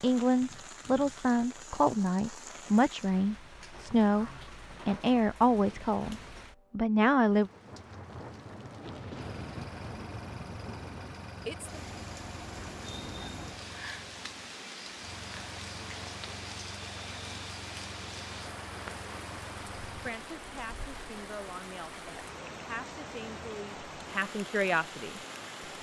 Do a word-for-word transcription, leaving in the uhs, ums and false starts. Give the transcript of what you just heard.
England, little sun, cold nights, much rain, snow, and air always cold. But now I live. It's Francis passed his finger along the alphabet, half disdainfully, half in curiosity.